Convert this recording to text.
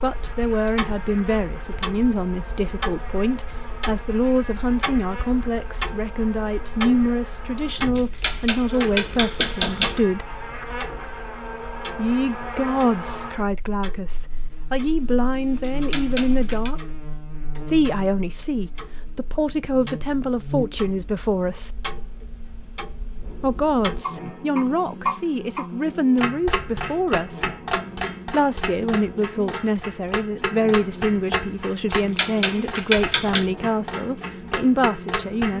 But there were and had been various opinions on this difficult point, as the laws of hunting are complex, recondite, numerous, traditional, and not always perfectly understood. "Ye gods!" cried Glaucus, "are ye blind then, even in the dark? See, I only see, the portico of the Temple of Fortune is before us. O gods! yon rock, see, it hath riven the roof before us. Last year, when it was thought necessary that very distinguished people should be entertained at the great family castle, in Barsetshire,